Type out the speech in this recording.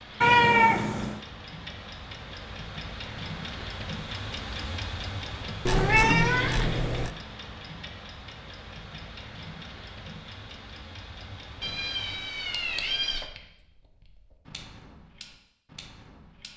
(no speech)